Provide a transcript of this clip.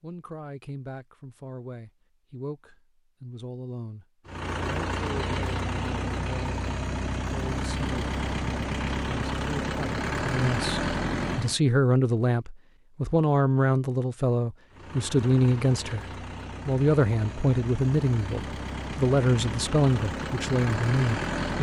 One cry came back from far away. He woke and was all alone. To see her under the lamp, with one arm round the little fellow who stood leaning against her, while the other hand pointed with a knitting needle to the letters of the spelling book which lay on her knee.